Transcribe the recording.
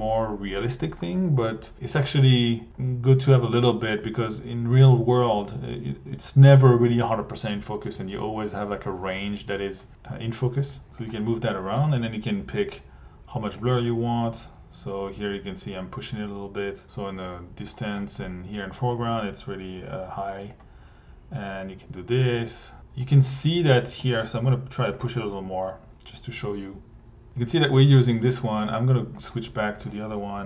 more realistic thing, but it's actually good to have a little bit, because in real world it's never really 100% in focus, and you always have like a range that is in focus. So you can move that around, and then you can pick how much blur you want. So here you can see I'm pushing it a little bit. So in the distance and here in foreground it's really high, and you can do this. You can see that here, so I'm going to try to push it a little more just to show you. You can see that we're using this one. I'm going to switch back to the other one.